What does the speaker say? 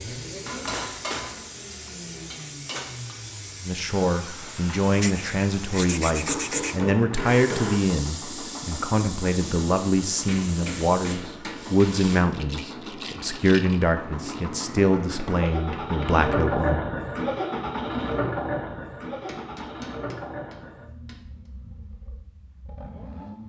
the shore, enjoying the transitory light, and then retired to the inn and contemplated the lovely scene of waters, woods, and mountains, obscured in darkness, yet still displaying their black outline.